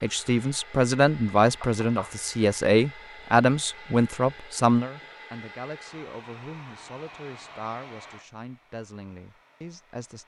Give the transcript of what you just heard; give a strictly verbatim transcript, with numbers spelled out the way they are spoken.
H. Stevens, President and Vice President of the C S A, Adams, Winthrop, Sumner, and the galaxy over whom his solitary star was to shine dazzlingly. As the